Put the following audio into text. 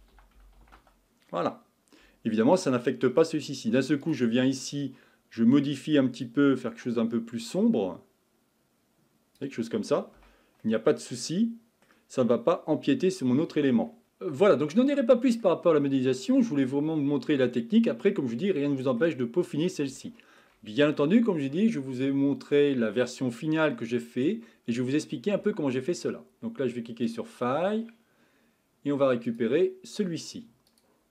Voilà. Évidemment, ça n'affecte pas celui-ci. Si d'un seul coup, je viens ici, je modifie un petit peu, faire quelque chose d'un peu plus sombre, quelque chose comme ça, il n'y a pas de souci, ça ne va pas empiéter sur mon autre élément. Voilà, donc je n'en dirai pas plus par rapport à la modélisation, je voulais vraiment vous montrer la technique. Après, comme je dis, rien ne vous empêche de peaufiner celle-ci. Bien entendu, comme je dis, je vous ai montré la version finale que j'ai fait, et je vais vous expliquer un peu comment j'ai fait cela. Donc là, je vais cliquer sur File, et on va récupérer celui-ci.